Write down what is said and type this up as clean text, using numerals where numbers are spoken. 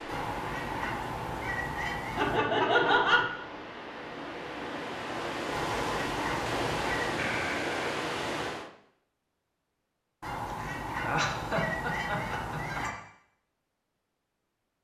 (no speech)